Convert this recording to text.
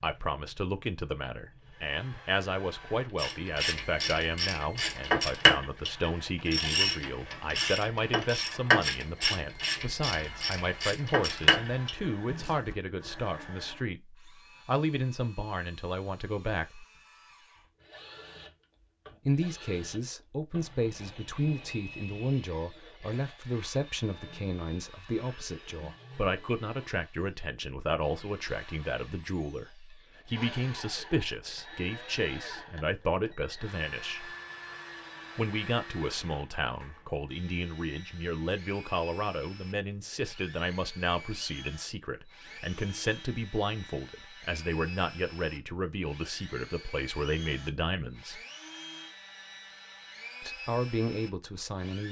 I promised to look into the matter, and, as I was quite wealthy, as in fact I am now, and if I found that the stones he gave me were real, I said I might invest some money in the plant. Besides, I might frighten horses, and then, too, it's hard to get a good start from the street. I'll leave it in some barn until I want to go back. In these cases, open spaces between the teeth in the one jaw are left for the reception of the canines of the opposite jaw. But I could not attract your attention without also attracting that of the jeweler. He became suspicious, gave chase, and I thought it best to vanish. When we got to a small town called Indian Ridge near Leadville, Colorado, the men insisted that I must now proceed in secret, and consent to be blindfolded, as they were not yet ready to reveal the secret of the place where they made the diamonds. Our being able to assign any